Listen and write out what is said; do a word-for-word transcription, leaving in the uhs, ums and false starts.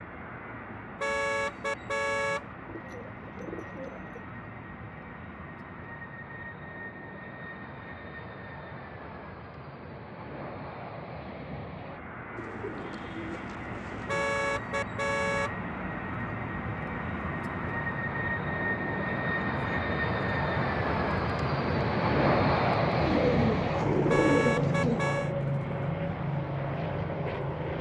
(no speech)